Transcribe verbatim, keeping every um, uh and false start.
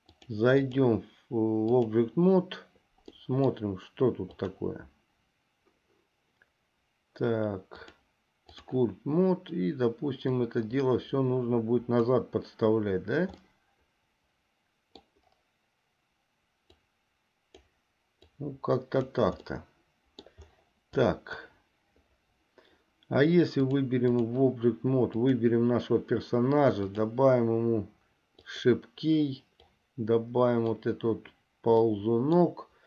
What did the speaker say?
Зайдем в Object Mode. Смотрим, что тут такое. Так. Sculpt Mode. И, допустим, это дело все нужно будет назад подставлять, да? Ну, как-то так-то. Так. А если выберем в Object Mode, выберем нашего персонажа, добавим ему Shape Key, добавим вот этот вот ползунок.